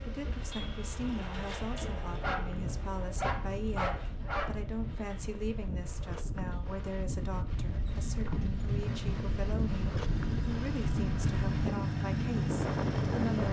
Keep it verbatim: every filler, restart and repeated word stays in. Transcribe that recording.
The Duke of San Cristino has also offered me his palace at Bahia, but I don't fancy leaving this just now, where there is a doctor, a certain Luigi Bufaloni, who really seems to have hit off my case. Remember,